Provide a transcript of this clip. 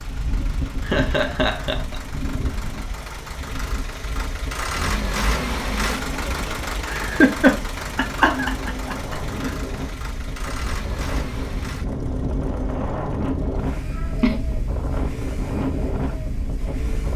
(no speech)